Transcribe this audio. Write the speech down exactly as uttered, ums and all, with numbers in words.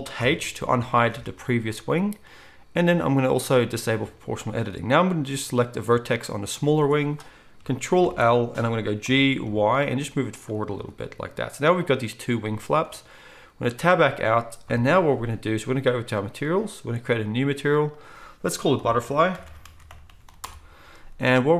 H to unhide the previous wing. And then I'm going to also disable proportional editing. Now I'm going to just select a vertex on the smaller wing, Control L, and I'm going to go G, Y, and just move it forward a little bit like that. So now we've got these two wing flaps. I'm going to tab back out, and now what we're going to do is we're going to go over to our materials. We're going to create a new material. Let's call it butterfly. And what